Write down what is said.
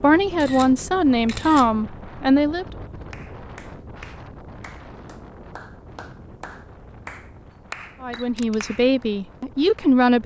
Barney had one son named Tom, and they lived... when he was a baby. You can run a